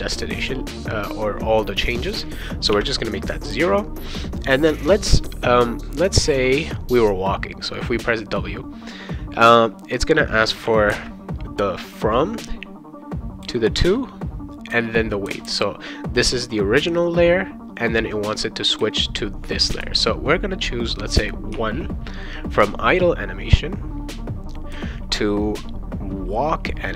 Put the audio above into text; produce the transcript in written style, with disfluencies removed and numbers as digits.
destination or all the changes. So we're just going to make that 0. And then let's say we were walking. So if we press W, it's going to ask for the from to the to and then the weight. So this is the original layer, and then it wants it to switch to this layer. So we're going to choose, let's say 1 from idle animation to walk animation.